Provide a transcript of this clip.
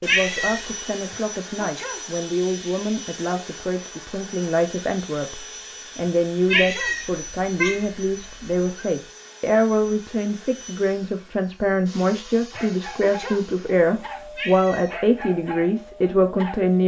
It was after 10 o'clock at night when the old woman at last approached the twinkling lights of Antwerp, and they knew that, for the time being at least, they were safe. The air will retain 6 grains of transparent moisture to the square foot of air, while at 80 degrees it will contain